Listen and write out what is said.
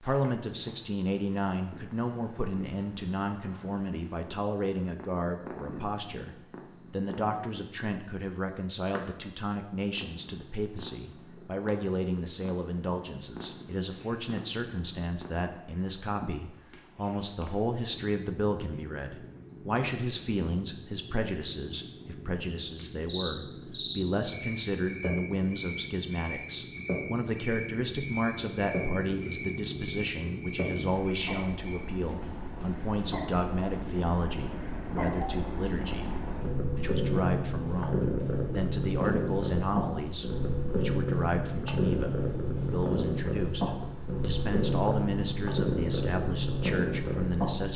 Parliament of 1689 could no more put an end to nonconformity by tolerating a garb or a posture than the Doctors of Trent could have reconciled the Teutonic nations to the papacy by regulating the sale of indulgences. It is a fortunate circumstance that, in this copy, almost the whole history of the bill can be read. Why should his feelings, his prejudices, if prejudices they were, be less considered than the whims of schismatics? One of the characteristic marks of that party is the disposition which it has always shown to appeal, on points of dogmatic theology, rather to the liturgy, which was derived from Rome, than to the articles and homilies, which were derived from Geneva. The bill was introduced, dispensed all the ministers of the established church from the necessity